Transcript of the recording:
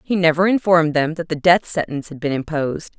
He never informed them that the death sentence had been imposed.